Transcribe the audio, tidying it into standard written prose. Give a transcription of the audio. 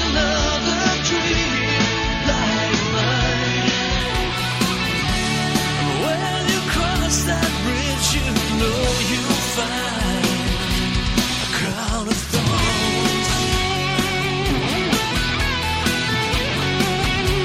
(no speech)